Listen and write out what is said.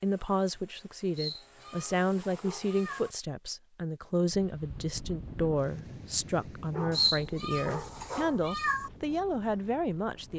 In the pause which succeeded, a sound like receding footsteps and the closing of a distant door struck on her affrighted ear. Handel, the yellow had very much the